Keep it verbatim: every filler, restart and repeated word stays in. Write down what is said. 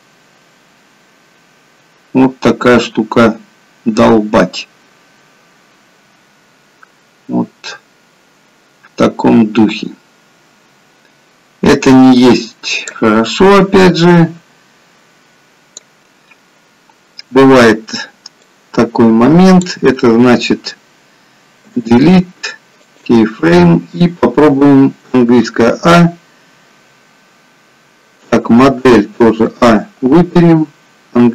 Вот такая штука долбать. Вот в таком духе. Это не есть хорошо, опять же. Бывает такой момент. Это значит delete keyframe и попробуем английское А. Так, модель тоже А выберем.